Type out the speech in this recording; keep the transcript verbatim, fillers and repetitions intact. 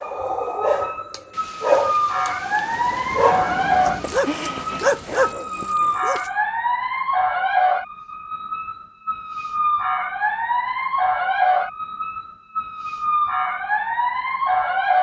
(no speech)